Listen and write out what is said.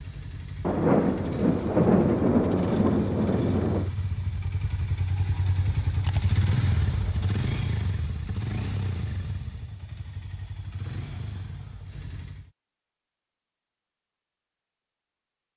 (no speech)